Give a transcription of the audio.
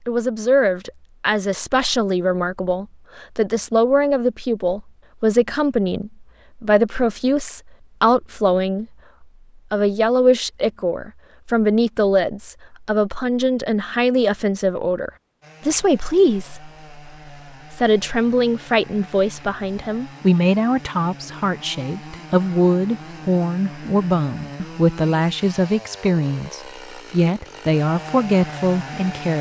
It was observed as especially remarkable that this lowering of the pupil was accompanied by the profuse outflowing of a yellowish ichor from beneath the lids, of a pungent and highly offensive odor. "This way, please," said a trembling, frightened voice behind him. We made our tops heart-shaped, of wood, horn, or bone, with the lashes of experience, yet they are forgetful and careless.